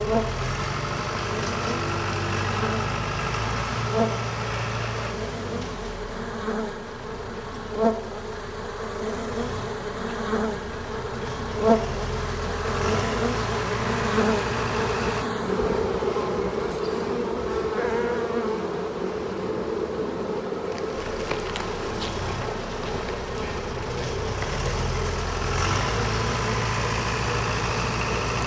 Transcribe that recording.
(no speech)